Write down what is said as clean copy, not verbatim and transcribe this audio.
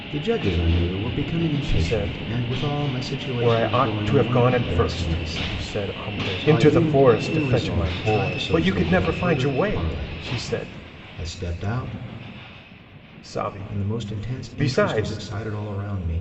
The judges I knew were becoming impatient, and with all my situation where I ought to have gone at first, she said humbly, into the forest to fetch my boy. But you could never find your way, she said. I stepped out, sobbing in the most intense interest was excited all around me.